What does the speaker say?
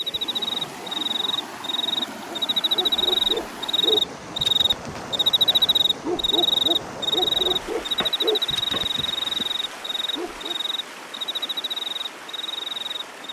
(no speech)